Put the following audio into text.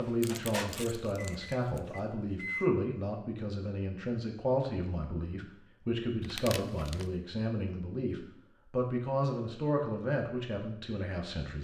I believe that Charles I died on the scaffold, I believe truly, not because of any intrinsic quality of my belief, which could be discovered by merely examining the belief, but because of an historical event which happened 2.5 centuries